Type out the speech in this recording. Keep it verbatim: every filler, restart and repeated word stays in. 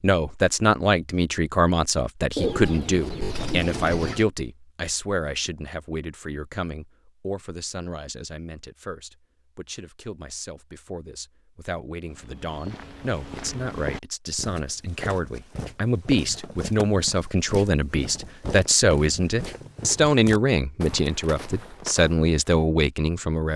No, that's not like Dmitry Karamazov that he couldn't do. And if I were guilty, I swear I shouldn't have waited for your coming, or for the sunrise as I meant at first, but should have killed myself before this, without waiting for the dawn. No, it's not right. It's dishonest and cowardly. I'm a beast, with no more self-control than a beast. That's so, isn't it? Stone in your ring, Mitya interrupted, suddenly as though awakening from a reverie.